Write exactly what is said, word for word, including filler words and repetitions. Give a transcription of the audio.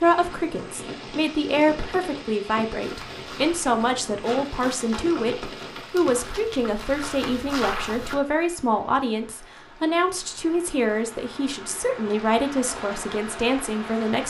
chorus of crickets made the air perfectly vibrate, insomuch that old Parson Too-Wit, who was preaching a Thursday evening lecture to a very small audience, announced to his hearers that he should certainly write a discourse against dancing for the next